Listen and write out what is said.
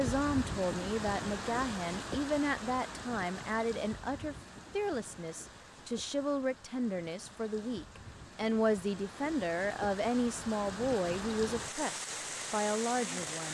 Nizam told me that McGahan, even at that time, added an utter fearlessness to chivalric tenderness for the weak, and was the defender of any small boy who was oppressed by a larger one.